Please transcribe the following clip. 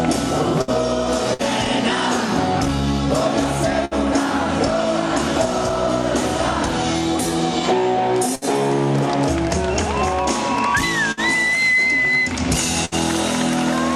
(no speech)